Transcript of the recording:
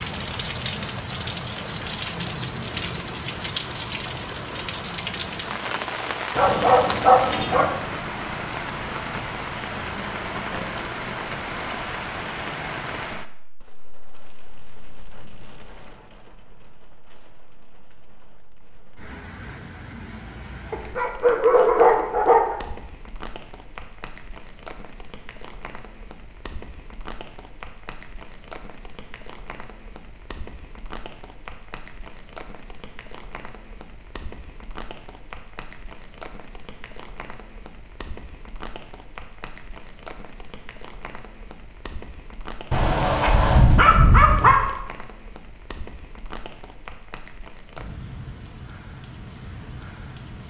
(no speech)